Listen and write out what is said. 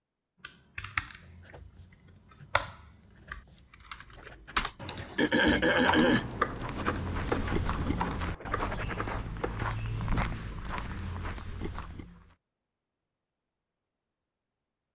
(no speech)